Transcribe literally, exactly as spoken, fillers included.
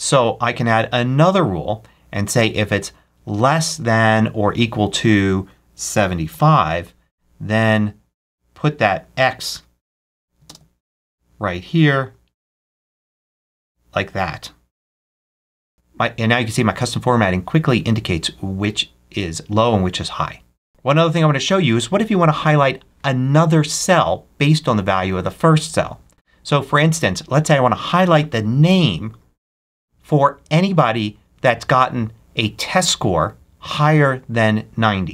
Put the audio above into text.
So I can add another rule and say if it's less than or equal to seventy-five, then put that X right here like that. My, and now you can see my custom formatting quickly indicates which is low and which is high. One other thing I want to show you is what if you want to highlight another cell based on the value of the first cell. So for instance, let's say I want to highlight the name for anybody that's gotten a test score higher than ninety.